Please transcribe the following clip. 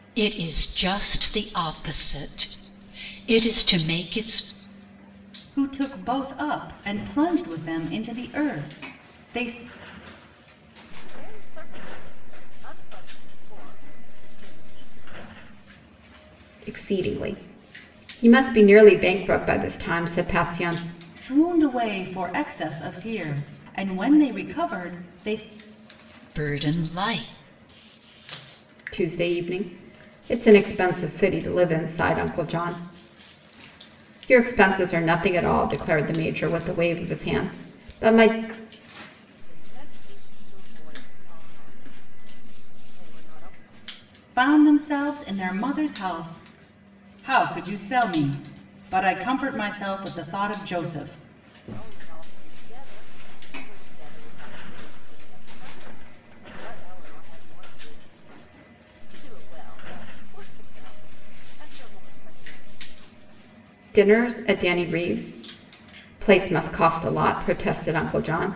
It is just the opposite. It is to make its... Who took both up and plunged with them into the earth. They... Exceedingly. You must be nearly bankrupt by this time, said Patsione. Swooned away for excess of fear, and when they recovered, they... Burden light. Tuesday evening. It's an expensive city to live in, sighed Uncle John. Your expenses are nothing at all, declared the Major with a wave of his hand. But my... Found themselves in their mother's house. How could you sell me? But I comfort myself with the thought of Joseph. Dinners at Danny Reeves? Place must cost a lot, protested Uncle John.